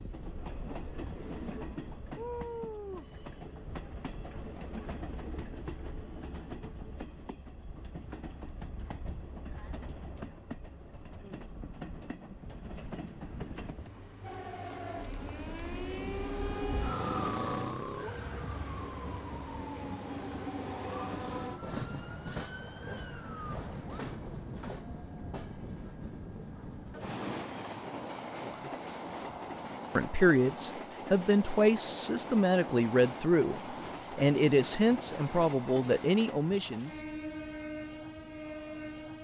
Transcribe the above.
Woo! Different periods have been twice systematically read through, and it is hence improbable that any omissions